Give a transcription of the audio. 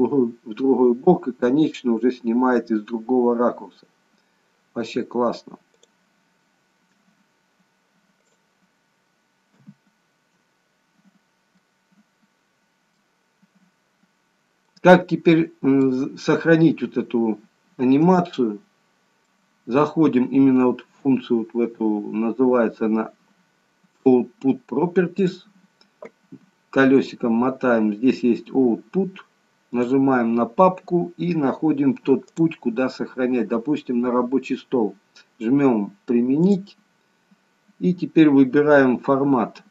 в другой бок и конечно уже снимает из другого ракурса. Вообще классно. Как теперь сохранить вот эту анимацию? Заходим именно вот в функцию, вот в эту, называется она Output Properties. Колесиком мотаем, здесь есть Output. Нажимаем на папку и находим тот путь, куда сохранять. Допустим, на рабочий стол. Жмем применить. И теперь выбираем формат.